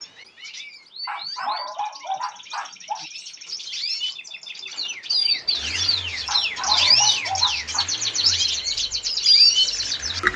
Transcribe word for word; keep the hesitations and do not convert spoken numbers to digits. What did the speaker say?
(no speech)